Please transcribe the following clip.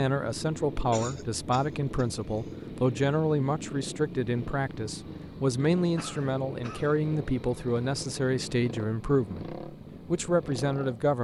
A central power, despotic in principle, though generally much restricted in practice, was mainly instrumental in carrying the people through a necessary stage of improvement. Which representative government